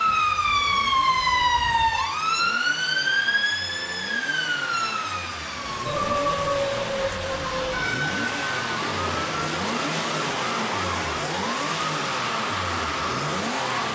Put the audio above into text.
(no speech)